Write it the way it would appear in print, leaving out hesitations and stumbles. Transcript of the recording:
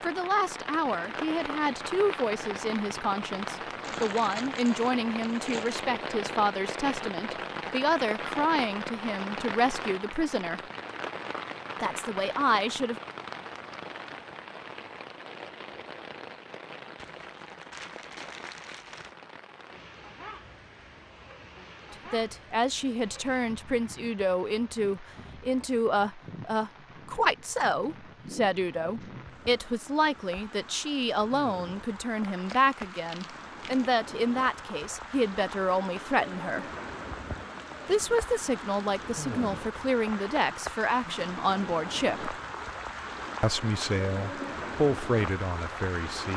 For the last hour, he had had two voices in his conscience, the one enjoining him to respect his father's testament, the other crying to him to rescue the prisoner. That's the way I should have... That as she had turned Prince Udo into quite so, said Udo. It was likely that she alone could turn him back again, and that in that case he had better only threaten her. This was the signal like the signal for clearing the decks for action on board ship. As we sail, full freighted on a fairy sea,